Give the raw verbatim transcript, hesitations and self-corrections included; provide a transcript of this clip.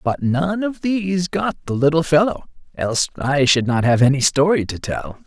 But none of these got the little fellow, else I should not have any story to tell.